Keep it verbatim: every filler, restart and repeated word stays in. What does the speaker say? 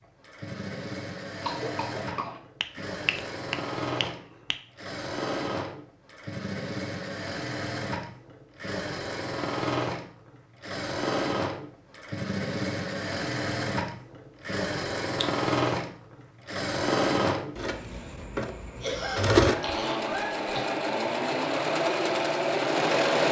(no speech)